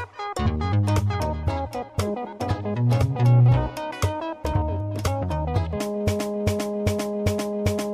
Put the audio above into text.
(no speech)